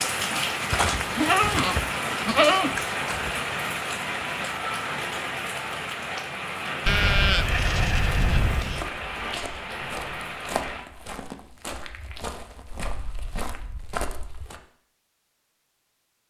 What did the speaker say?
(no speech)